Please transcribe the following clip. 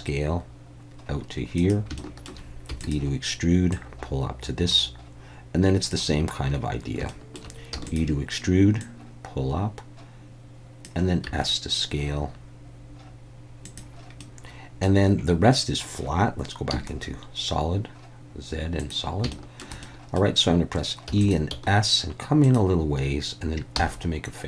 scale out to here, E to extrude, pull up to this, and then it's the same kind of idea. E to extrude, pull up, and then S to scale. And then the rest is flat. Let's go back into solid, Z and solid. All right, so I'm going to press E and S and come in a little ways, and then F to make a face.